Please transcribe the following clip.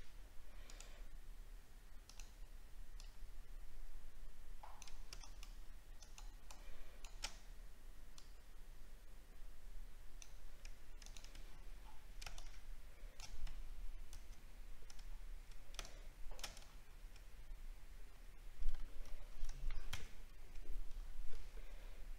(no speech)